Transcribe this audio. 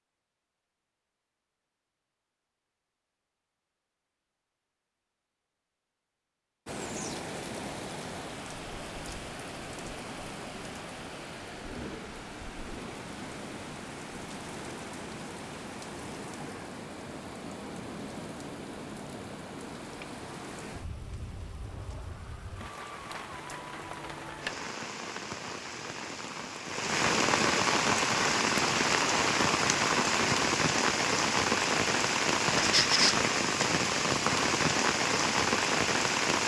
(no speech)